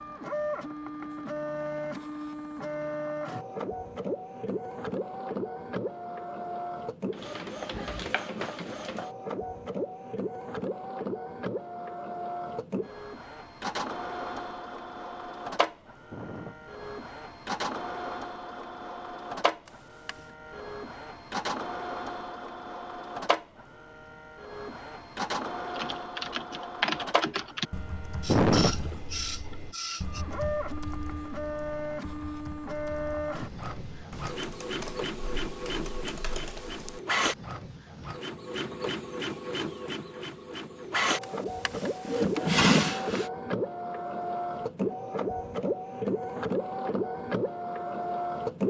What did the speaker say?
(no speech)